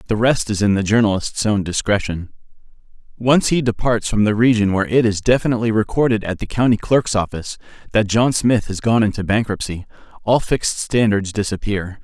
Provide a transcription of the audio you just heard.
The rest is in the journalist's own discretion. Once he departs from the region where it is definitely recorded at the county clerk's office that John Smith has gone into bankruptcy, all fixed standards disappear.